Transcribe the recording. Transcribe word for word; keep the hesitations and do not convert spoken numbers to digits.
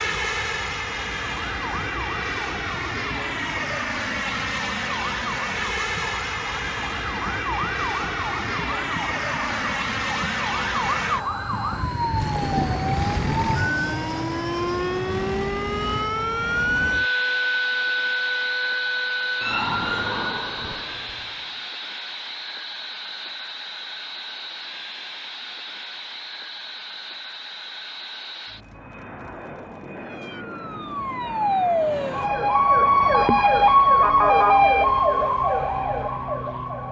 (no speech)